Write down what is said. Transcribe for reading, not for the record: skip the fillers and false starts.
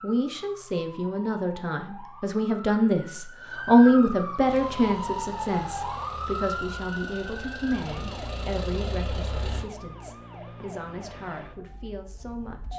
We shall save you another time, as we have done this, only with a better chance of success, because we shall be able to command every requisite assistance. His honest heart would feel so much